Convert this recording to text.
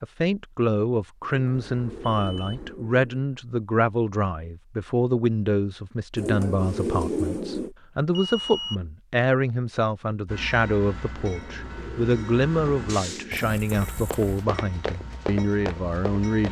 A faint glow of crimson firelight reddened the gravel drive before the windows of Mr. Dunbar's apartments, and there was a footman airing himself under the shadow of the porch, with a glimmer of light shining out of the hall behind him. Scenery of our own region.